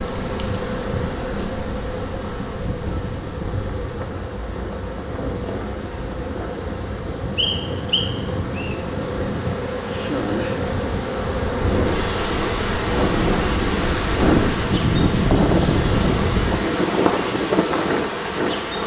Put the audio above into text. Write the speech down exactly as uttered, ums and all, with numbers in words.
(no speech)